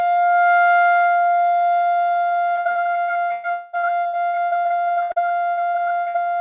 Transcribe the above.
(no speech)